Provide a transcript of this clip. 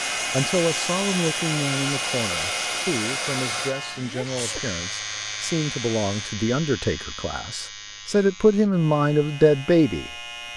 until a solemn-looking man in the corner, who, from his dress and general appearance, seemed to belong to the undertaker class, said it put him in mind of a dead baby,